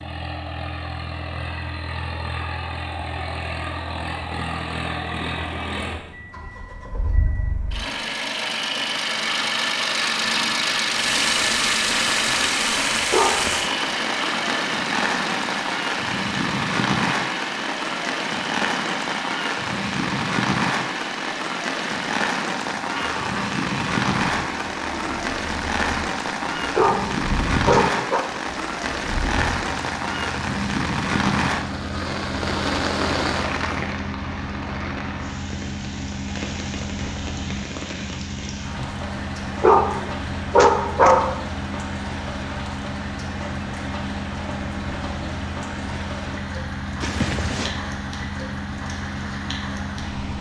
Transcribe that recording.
(no speech)